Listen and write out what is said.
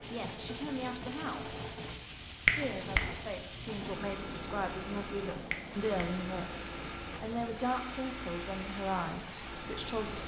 Yes, she turned me out of the house. Here, above my face, seemed what Mavis described as an ugly look, and ill in the warmth, and there were dark circles under her eyes, which told of